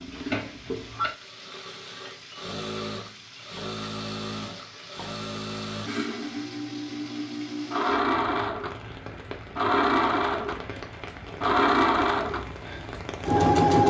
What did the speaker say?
(no speech)